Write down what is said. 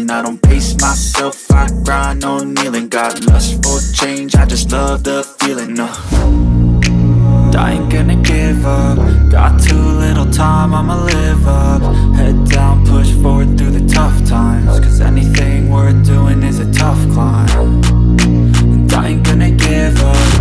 I don't pace myself, I grind on kneeling. Got lust for change, I just love the feeling. I ain't gonna give up. Got too little time, I'ma live up. Head down, push forward through the tough times, cause anything worth doing is a tough climb. And I ain't gonna give up.